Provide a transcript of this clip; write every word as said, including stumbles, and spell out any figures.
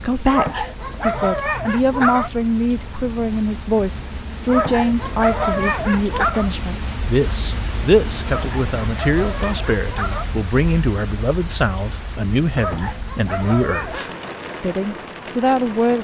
"Go back," he said, and the overmastering need quivering in his voice drew Jane's eyes to his in mute astonishment. This, this, coupled with our material prosperity, will bring into our beloved South a new heaven and a new earth. Bidding, without a word